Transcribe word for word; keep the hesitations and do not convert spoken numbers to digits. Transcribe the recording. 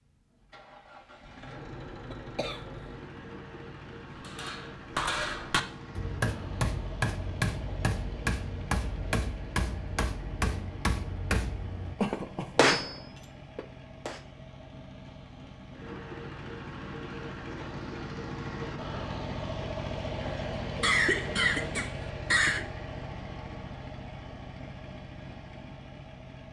(no speech)